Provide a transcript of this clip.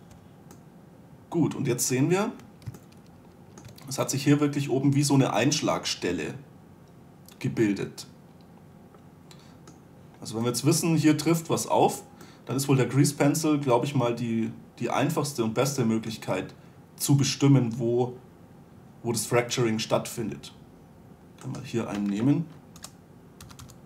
Gut, und jetzt sehen wir, es hat sich hier wirklich oben wie so eine Einschlagstelle gebildet. Also wenn wir jetzt wissen, hier trifft was auf, dann ist wohl der Grease Pencil, glaube ich mal, die einfachste und beste Möglichkeit zu bestimmen, wo das Fracturing stattfindet. Können wir hier einen nehmen.